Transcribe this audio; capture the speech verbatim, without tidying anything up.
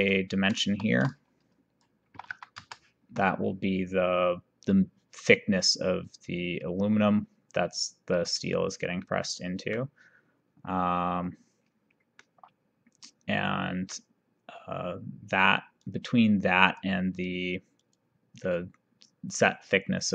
a dimension here. That will be the, the thickness of the aluminum that's the steel is getting pressed into. Um, and uh, that between that and the the set thickness